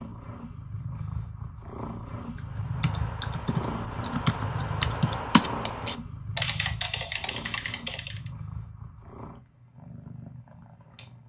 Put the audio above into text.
(no speech)